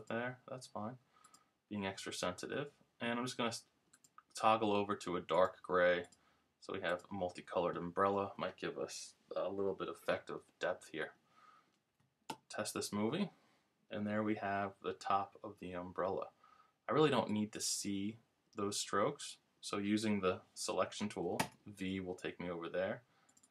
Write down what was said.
there. That's fine. Being extra sensitive. And I'm just going to toggle over to a dark gray. So we have a multicolored umbrella. Might give us a little bit of effect of depth here. Test this movie. And there we have the top of the umbrella. I really don't need to see those strokes. So using the selection tool, V will take me over there.